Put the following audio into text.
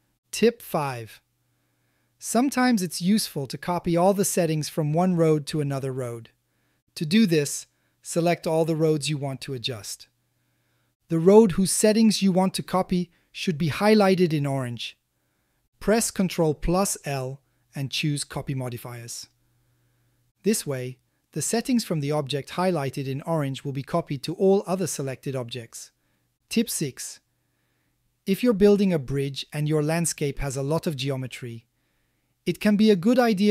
Tip 5. Sometimes it's useful to copy all the settings from one road to another road. To do this, select all the roads you want to adjust. The road whose settings you want to copy should be highlighted in orange. Press Ctrl+L and choose Copy Modifiers. This way, the settings from the object highlighted in orange will be copied to all other selected objects. Tip 6. If you're building a bridge and your landscape has a lot of geometry, it can be a good idea